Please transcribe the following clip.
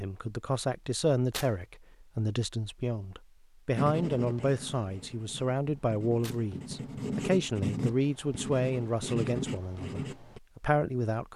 him could the Cossack discern the Terek and the distance beyond. Behind and on both sides he was surrounded by a wall of reeds. Occasionally the reeds would sway and rustle against one another, apparently without